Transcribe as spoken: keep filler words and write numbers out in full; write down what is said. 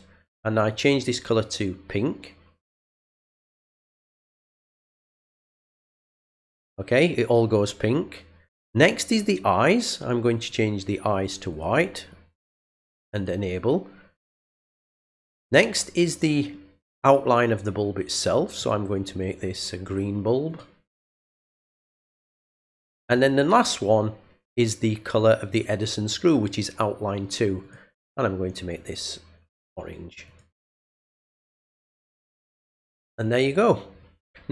and I change this color to pink. Okay, it all goes pink. Next is the eyes. I'm going to change the eyes to white and enable. Next is the outline of the bulb itself, so I'm going to make this a green bulb. And then the last one is the color of the Edison screw, which is outline two, and I'm going to make this orange. And there you go.